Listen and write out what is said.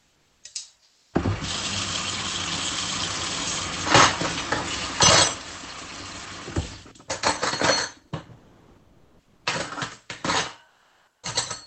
(no speech)